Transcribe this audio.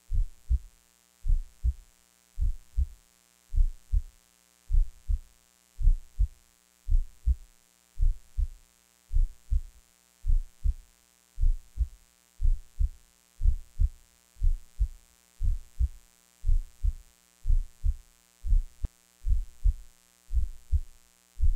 (no speech)